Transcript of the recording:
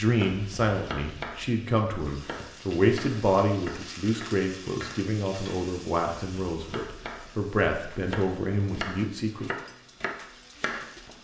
dream silently. She had come to him, her wasted body with its loose grave clothes giving off an odor of wax and rosewood. Her breath bent over him with mute secret